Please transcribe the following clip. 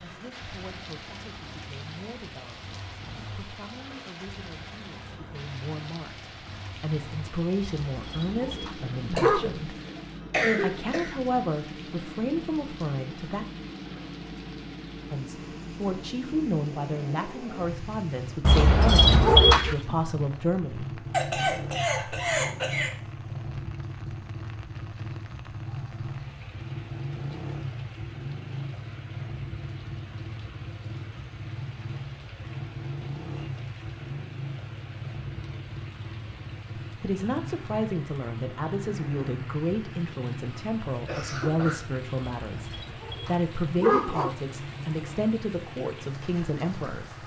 As this poetical faculty became more developed, his profound original views became more marked, and his inspiration more earnest and impassioned. I cannot, however, refrain from referring to that who are chiefly known by their Latin correspondence with St. Boniface, the Apostle of Germany. It is not surprising to learn that abbesses wielded great influence in temporal as well as spiritual matters, that it pervaded politics and extended to the courts of kings and emperors.